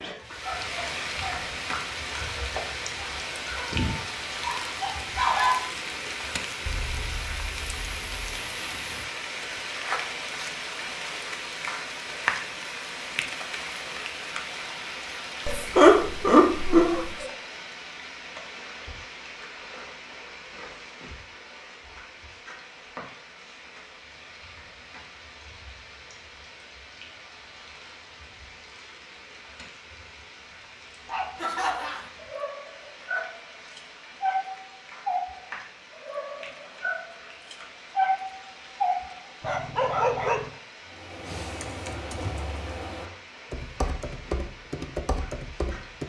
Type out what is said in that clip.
(no speech)